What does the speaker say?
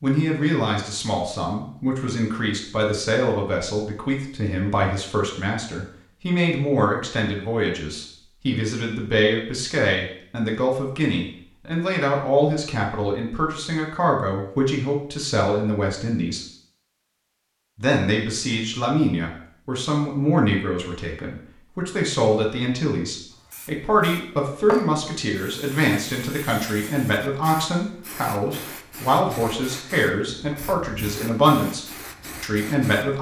When he had realized a small sum, which was increased by the sale of a vessel bequeathed to him by his first master, he made more extended voyages. He visited the Bay of Biscay and the Gulf of Guinea, and laid out all his capital in purchasing a cargo which he hoped to sell in the West Indies. Then they besieged La Mina, where some more negroes were taken, which they sold at the Antilles. A party of 30 musketeers advanced into the country and met with oxen, cows, wild horses, hares, and partridges in abundance. And met with